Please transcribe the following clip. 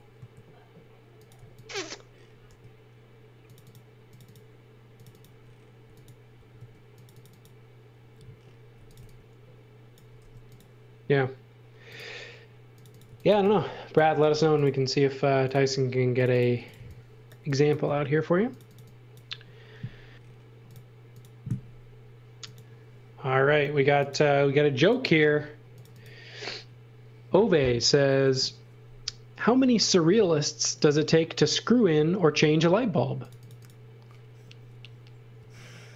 Yeah. Yeah, I don't know. Brad, let us know and we can see if Tyson can get a example out here for you. All right, we got a joke here. Ove says, how many surrealists does it take to screw in or change a light bulb?